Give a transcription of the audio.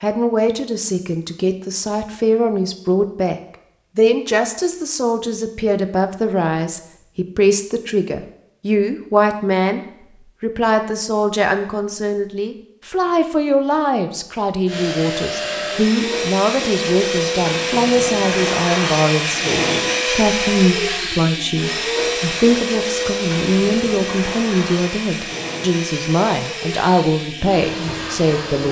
Hadden waited a second to get the sight fair on his broad back. Then, just as the soldiers appeared above the rise, he pressed the trigger. "You, white man," replied the soldier unconcernedly. "Fly for your lives!" cried Henry Waters, who, now that his work was done, flung aside his iron bar and said, "Kathleen," replied she, "I think of what's gone, and remember your companions who are dead." "Vengeance is mine, and I will repay," said the Lord.